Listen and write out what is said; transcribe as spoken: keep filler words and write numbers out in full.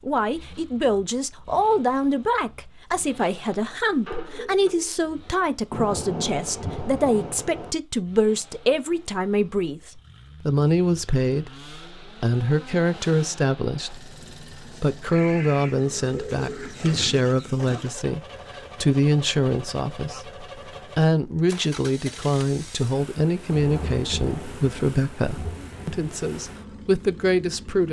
Why, it bulges all down the back, as if I had a hump, and it is so tight across the chest that I expect it to burst every time I breathe. The money was paid, and her character established, but Colonel Dobbin sent back his share of the legacy to the insurance office, and rigidly declined to hold any communication with Rebecca. With the greatest prudence.